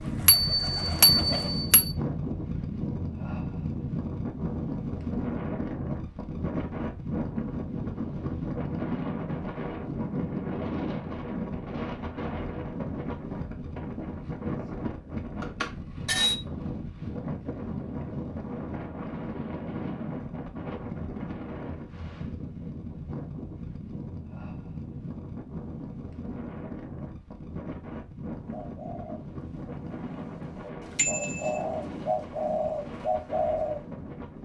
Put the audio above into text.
(no speech)